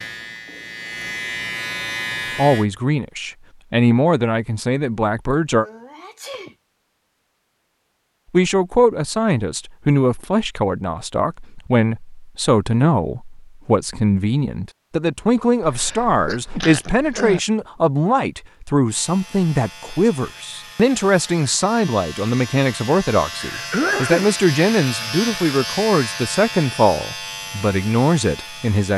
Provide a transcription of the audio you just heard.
always greenish. Any more than I can say that blackbirds are... We shall quote a scientist who knew a flesh-colored nostoc when, so to know, what's convenient. That the twinkling of stars is penetration of light through something that quivers. An interesting sidelight on the mechanics of orthodoxy is that Mr. Jennings dutifully records the second fall, but ignores it in his